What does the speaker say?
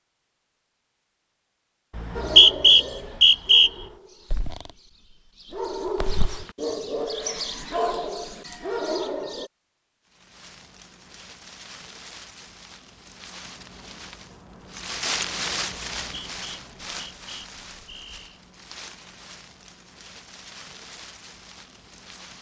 (no speech)